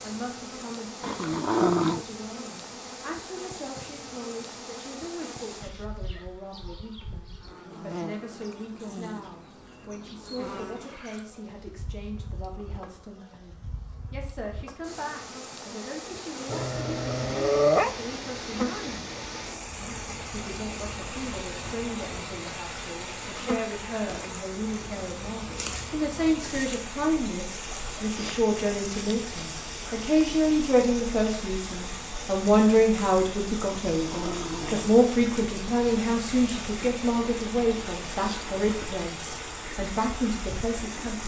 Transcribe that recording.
I'm not the common. After the shop, she closed, the children would think her brother was rather weak then, but never so weak as now, when she saw for what a place he had exchanged the lovely Helston home. Yes, sir, she's come back, but I don't think she will last a week or two. The week must be none. He did not much approve of a stranger entering the household to share with her in her room care of Margaret. In the same spirit of kindness, Mrs. Shaw journeyed to Milton, occasionally dreading the first meeting, and wondering how it would be got over, but more frequently planning how soon she could get Margaret away from that horrid place, and back into the pleasant country